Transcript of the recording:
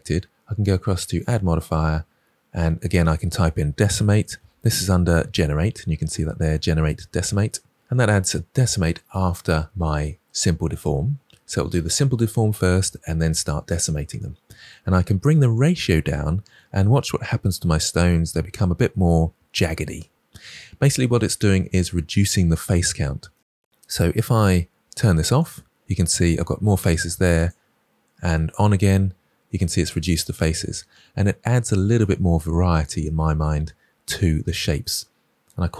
I can go across to add modifier, and again I can type in decimate. This is under generate, and you can see that there, generate decimate, and that adds a decimate after my simple deform. So it'll do the simple deform first and then start decimating them. And I can bring the ratio down and watch what happens to my stones. They become a bit more jaggedy. Basically what it's doing is reducing the face count. So if I turn this off, you can see I've got more faces there, and on again, you can see it's reduced the faces, and it adds a little bit more variety in my mind to the shapes. And I